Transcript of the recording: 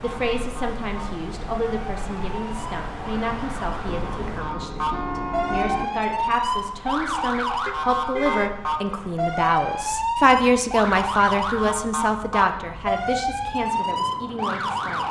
The phrase is sometimes used, although the person giving the stump may not himself be able to accomplish the feat. Mirror's cathartic capsules tone the stomach, help the liver, and clean the bowels. 5 years ago, my father, who was himself a doctor, had a vicious cancer that was eating away his life.